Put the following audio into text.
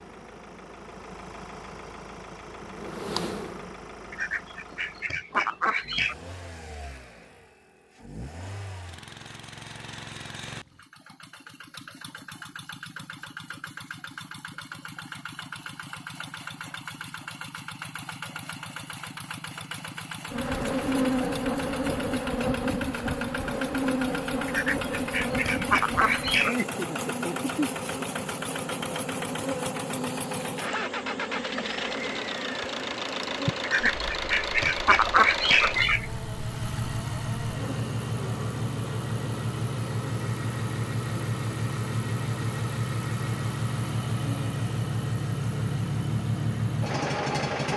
(no speech)